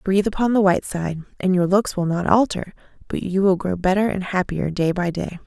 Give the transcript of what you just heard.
Breathe upon the white side, and your looks will not alter, but you will grow better and happier day by day.